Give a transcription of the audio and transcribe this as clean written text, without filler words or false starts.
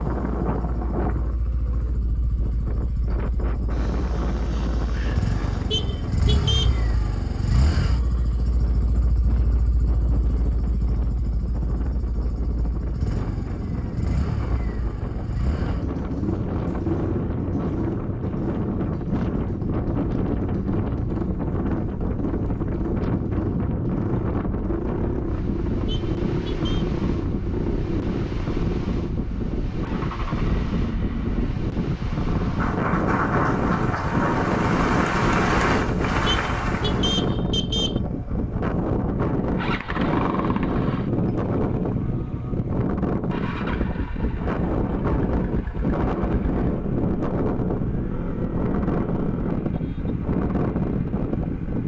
(no speech)